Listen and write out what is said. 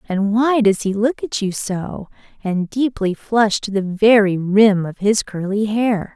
And why does he look at you so?" and deeply flushed to the very rim of his curly hair.